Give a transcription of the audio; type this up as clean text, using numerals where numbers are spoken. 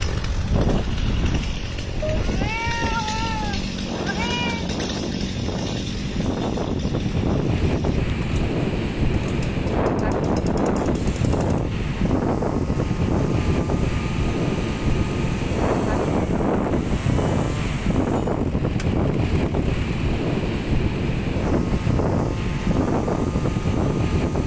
(no speech)